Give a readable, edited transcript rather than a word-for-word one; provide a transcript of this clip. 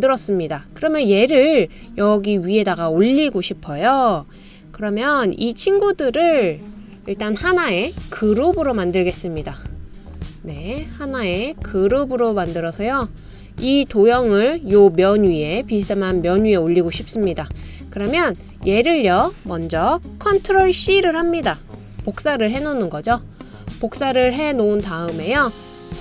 만들었습니다. 그러면 얘를 여기 위에다가 올리고 싶어요. 그러면 이 친구들을 일단 하나의 그룹으로 만들겠습니다. 네, 하나의 그룹으로 만들어서요. 이 도형을 요 면 위에, 비스듬한 면 위에 올리고 싶습니다. 그러면 얘를요, 먼저 컨트롤 C를 합니다. 복사를 해 놓는 거죠. 복사를 해 놓은 다음에요.